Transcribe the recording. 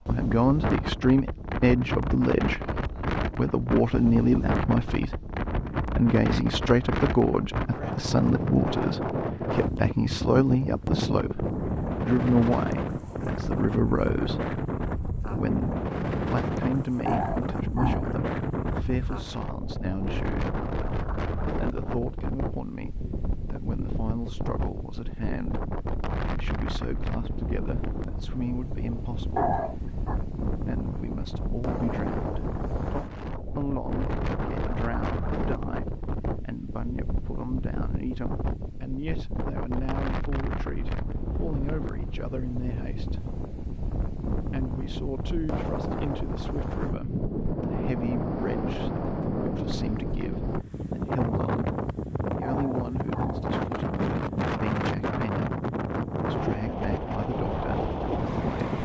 I had gone to the extreme edge of the ledge, where the water nearly lapped my feet, and gazing straight up the gorge at the sunlit waters, kept backing slowly up the slope, driven away as the river rose. When the black came to me and touched my shoulder, a fearful silence now ensued, and the thought came upon me that when the final struggle was at hand, we should be so clasped together that swimming would be impossible, and we must all be drowned. Not long to get drowned or die, and Bunyip put 'em down and eat 'em, and yet they were now in full retreat, falling over each other in their haste. And we saw two thrust into the swift river, the heavy wrench the water seemed to give, and held on. The only one who lost his footing with it, being Jack Penny, was dragged back by the doctor, crying.